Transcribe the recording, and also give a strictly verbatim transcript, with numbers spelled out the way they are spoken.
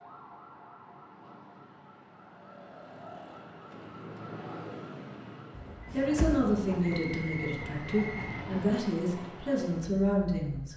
There is another thing needed to make it attractive, and that is pleasant surroundings.